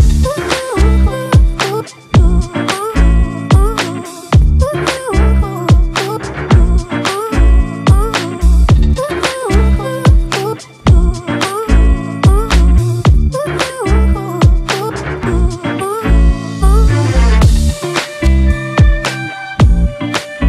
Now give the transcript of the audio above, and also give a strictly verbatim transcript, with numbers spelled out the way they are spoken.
(no speech)